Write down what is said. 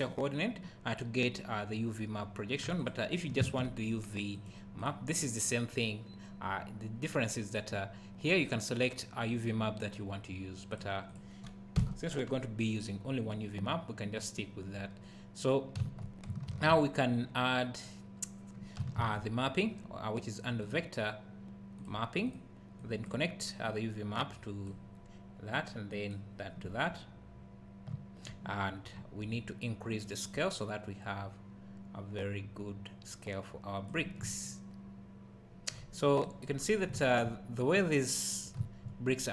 coordinate to get the UV map projection. But if you just want the UV map, this is the same thing. The difference is that here you can select a UV map that you want to use, but since we're going to be using only one UV map, we can just stick with that. So now we can add the mapping, which is under vector mapping, then connect the UV map to that, and then that to that. And we need to increase the scale so that we have a very good scale for our bricks. So you can see that the way these bricks are